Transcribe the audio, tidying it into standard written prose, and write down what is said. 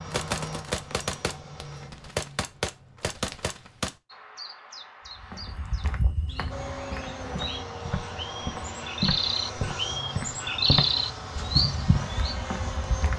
(no speech)